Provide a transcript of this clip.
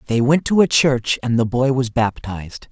They went to a church and the boy was baptized.